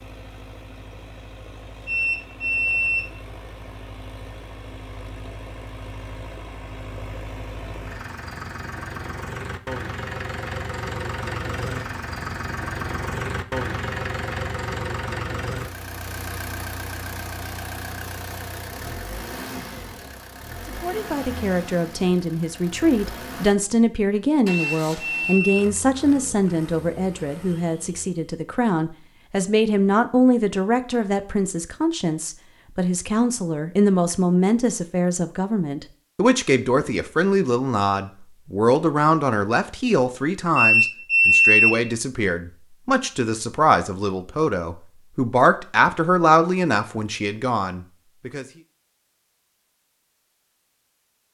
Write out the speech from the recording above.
Supported by the character obtained in his retreat, Dunstan appeared again in the world and gained such an ascendant over Edred, who had succeeded to the crown, as made him not only the director of that prince's conscience, but his counselor in the most momentous affairs of government. The witch gave Dorothy a friendly little nod, whirled around on her left heel 3 times, and straightway disappeared, much to the surprise of little Toto, who barked after her loudly enough when she had gone, because he